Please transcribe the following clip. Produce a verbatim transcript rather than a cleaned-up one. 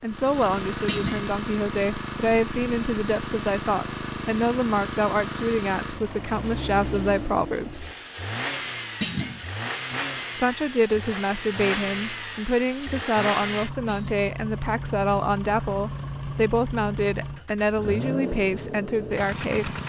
and so well understood, returned Don Quixote, that I have seen into the depths of thy thoughts, and know the mark thou art shooting at with the countless shafts of thy proverbs. Sancho did as his master bade him, and putting the saddle on Rocinante and the pack saddle on Dapple, they both mounted, and at a leisurely pace entered the arcade.